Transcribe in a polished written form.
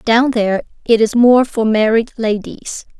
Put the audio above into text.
Down there, it is more for married ladies.